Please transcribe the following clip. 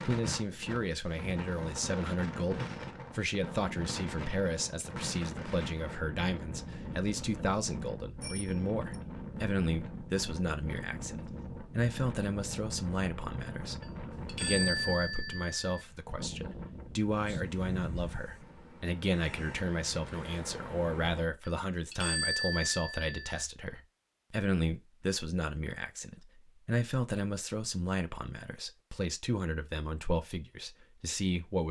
Hina seemed furious when I handed her only 700 gold, for she had thought to receive from Paris, as the proceeds of the pledging of her diamonds, at least 2,000 golden, or even more. Evidently, this was not a mere accident, and I felt that I must throw some light upon matters. Again, therefore, I put to myself the question, do I or do I not love her? And again I could return myself no answer, or rather, for the 100th time, I told myself that I detested her. Evidently, this was not a mere accident, and I felt that I must throw some light upon matters, place 200 of them on 12 figures, to see what would